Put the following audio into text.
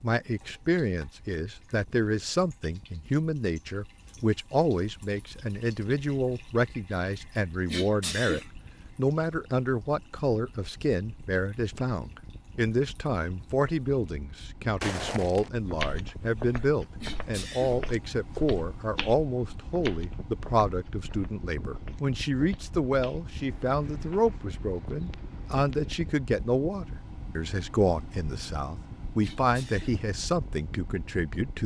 My experience is that there is something in human nature which always makes an individual recognize and reward merit, no matter under what color of skin merit is found. In this time, 40 buildings, counting small and large, have been built, and all except 4 are almost wholly the product of student labor. When she reached the well, she found that the rope was broken, and that she could get no water. Has gone in the South. We find that he has something to contribute to